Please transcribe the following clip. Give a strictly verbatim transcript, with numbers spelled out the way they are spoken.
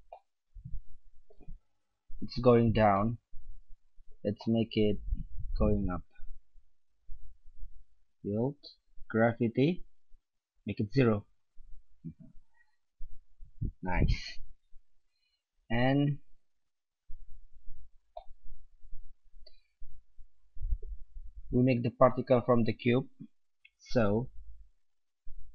It's going down. Let's make it going up. Build gravity, make it zero. Nice. And we make the particle from the cube, so